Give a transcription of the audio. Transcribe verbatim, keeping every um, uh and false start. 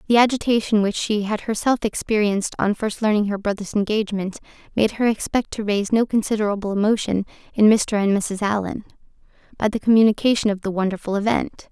The agitation which she had herself experienced on first learning her brother's engagement made her expect to raise no considerable emotion in Mister and Missus Allen by the communication of the wonderful event.